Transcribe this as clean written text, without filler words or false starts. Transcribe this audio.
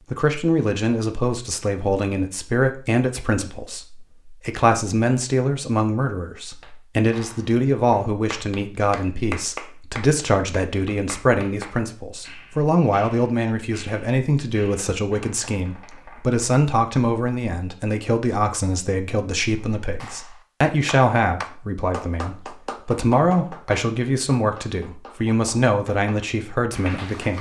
The Christian religion is opposed to slaveholding in its spirit and its principles. It classes men stealers among murderers, and it is the duty of all who wish to meet God in peace to discharge that duty in spreading these principles. For a long while, the old man refused to have anything to do with such a wicked scheme, but his son talked him over in the end, and they killed the oxen as they had killed the sheep and the pigs. "That you shall have," replied the man, "but tomorrow I shall give you some work to do, for you must know that I am the chief herdsman of the king."